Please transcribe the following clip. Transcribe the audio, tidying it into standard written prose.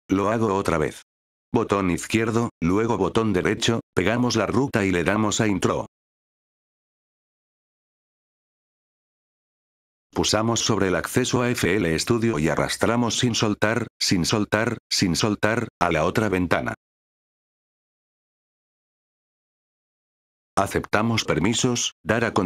Lo hago otra vez. Botón izquierdo, luego botón derecho, pegamos la ruta y le damos a Intro. Pulsamos sobre el acceso a FL Studio y arrastramos sin soltar, a la otra ventana. Aceptamos permisos, dar a continuación.